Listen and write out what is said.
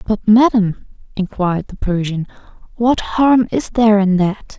"But madam," inquired the Persian, "what harm is there in that?"